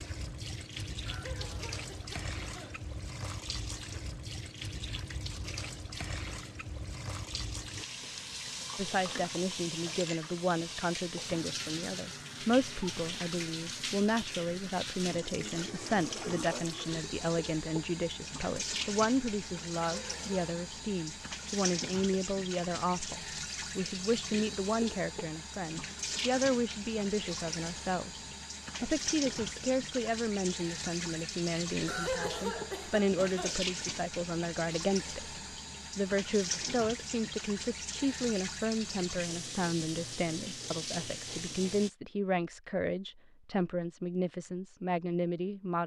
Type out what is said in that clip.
Precise definition can be given of the one as contradistinguished from the other. Most people, I believe, will naturally, without premeditation, assent to the definition of the elegant and judicious poet. The one produces love, the other esteem. The one is amiable, the other awful. We should wish to meet the one character in a friend, the other we should be ambitious of in ourselves. Epictetus has scarcely ever mentioned the sentiment of humanity and compassion, but in order to put his disciples on their guard against it. The virtue of the Stoics seems to consist chiefly in a firm temper and a sound understanding of ethics, to be convinced that he ranks courage, temperance, magnificence, magnanimity,